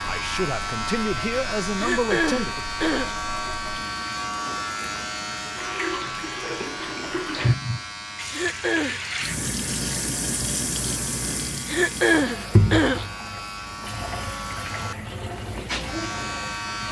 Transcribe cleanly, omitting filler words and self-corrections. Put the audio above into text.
I should have continued here as a number lieutenant.